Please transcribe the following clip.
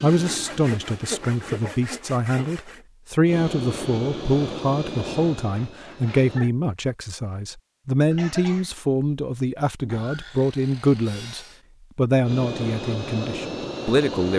I was astonished at the strength of the beasts I handled. 3 out of the 4 pulled hard the whole time and gave me much exercise. The men teams formed of the afterguard brought in good loads, but they are not yet in condition. Political